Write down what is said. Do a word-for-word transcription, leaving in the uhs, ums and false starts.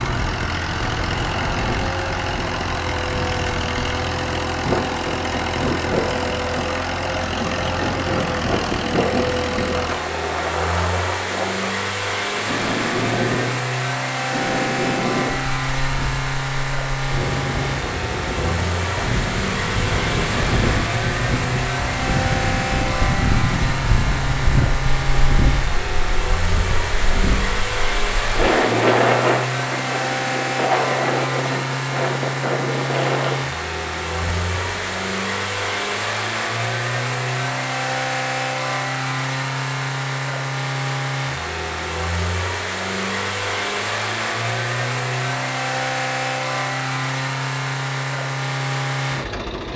(no speech)